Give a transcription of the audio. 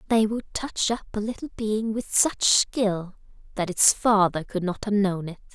They would touch up a little being with such skill that its father could not have known it.